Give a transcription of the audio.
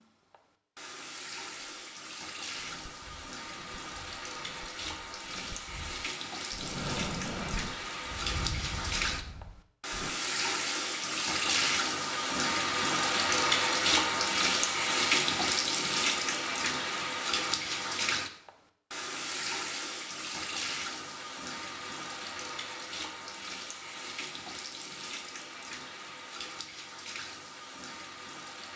(no speech)